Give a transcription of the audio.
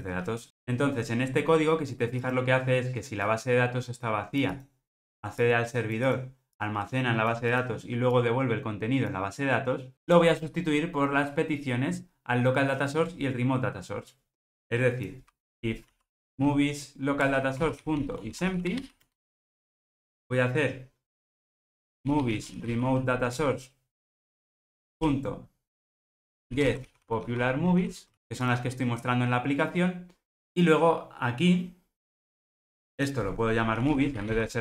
de datos. Entonces, en este código, que si te fijas lo que hace es que si la base de datos está vacía, accede al servidor, almacena en la base de datos y luego devuelve el contenido en la base de datos, lo voy a sustituir por las peticiones al local data source y el remote data source. Es decir, if movies local data source.isEmpty, voy a hacer movies remote data source.get popular movies, que son las que estoy mostrando en la aplicación, y luego aquí, esto lo puedo llamar movies en vez de ser